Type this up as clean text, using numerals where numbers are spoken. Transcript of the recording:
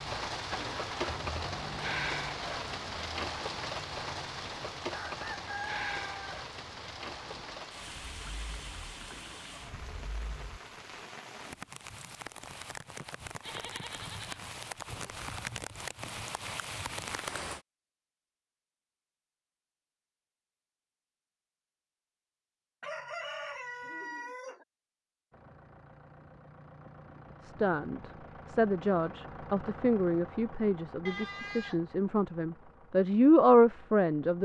"Stand," said the judge, after fingering a few pages of the dispositions in front of him, "that you are a friend of the